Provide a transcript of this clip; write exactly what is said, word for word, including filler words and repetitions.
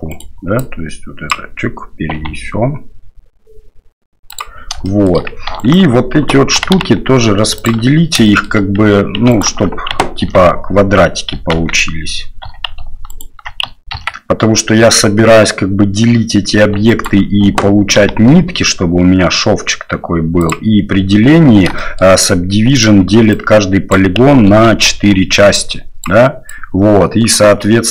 Да, то есть вот это чик перенесем. Вот. И вот эти вот штуки тоже распределите их, как бы, ну, чтобы типа квадратики получились. Потому что я собираюсь как бы делить эти объекты и получать нитки, чтобы у меня шовчик такой был. И при делении uh, Subdivision делит каждый полигон на четыре части. Да? Вот. И соответственно